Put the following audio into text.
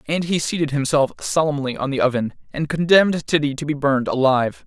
And he seated himself solemnly on the oven, and condemned Titty to be burned alive.